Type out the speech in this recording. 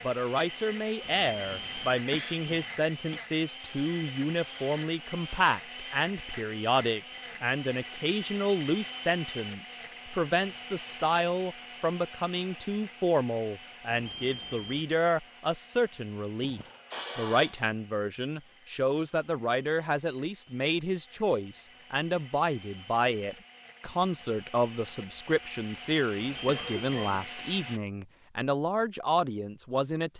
but a writer may err by making his sentences too uniformly compact and periodic, and an occasional loose sentence prevents the style from becoming too formal and gives the reader a certain relief. The right-hand version shows that the writer has at least made his choice and abided by it. Concert of the subscription series was given last evening, and a large audience was in attendance